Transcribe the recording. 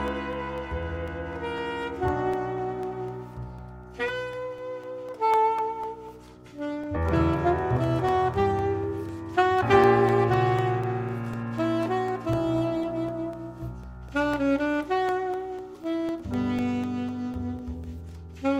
(no speech)